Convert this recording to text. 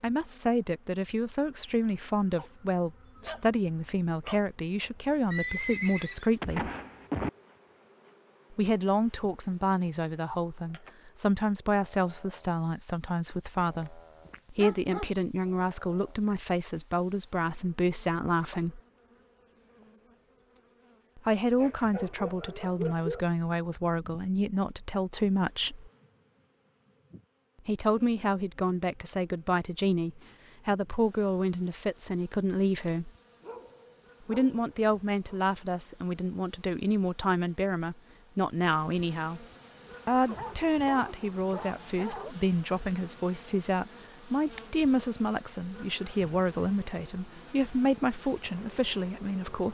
I must say, Dick, that if you are so extremely fond of, well, studying the female character, you should carry on the pursuit more discreetly. We had long talks in Barney's over the whole thing, sometimes by ourselves with Starlight, sometimes with Father. Here the impudent young rascal looked in my face as bold as brass and burst out laughing. I had all kinds of trouble to tell them I was going away with Warrigal, and yet not to tell too much. He told me how he'd gone back to say goodbye to Jeanie, how the poor girl went into fits and he couldn't leave her. We didn't want the old man to laugh at us, and we didn't want to do any more time in Berrima, not now anyhow. Turn out, he roars out first, then dropping his voice says out, "My dear Mrs. Mullockson," you should hear Warrigal imitate him, "you have made my fortune, officially, I mean, of course.